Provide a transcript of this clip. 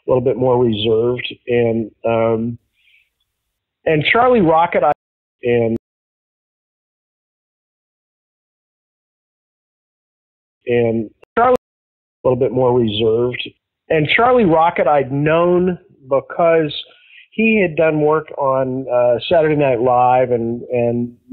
a little bit more reserved. And Charlie Rocket, Charlie, a little bit more reserved. And Charlie Rocket I'd known because he had done work on Saturday Night Live and